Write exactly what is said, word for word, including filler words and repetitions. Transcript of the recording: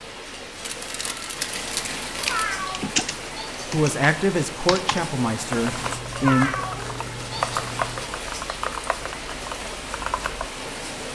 who was active as court chapelmeister in